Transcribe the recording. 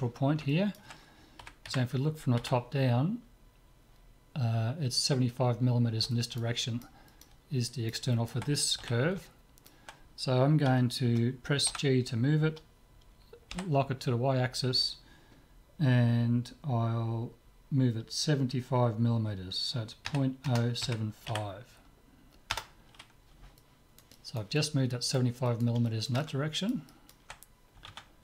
point here. So if we look from the top down, it's 75 millimeters in this direction is the external for this curve. So I'm going to press G to move it, lock it to the y-axis, and I'll move it 75 millimeters. So it's 0.075. So I've just moved that 75 millimeters in that direction.